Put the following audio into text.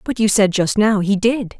But you said just now he did.